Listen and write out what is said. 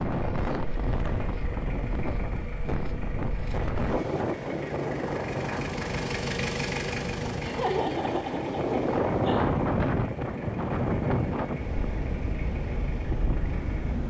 (no speech)